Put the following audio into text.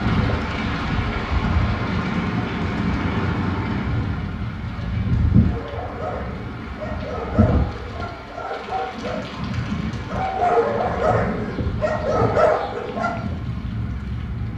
(no speech)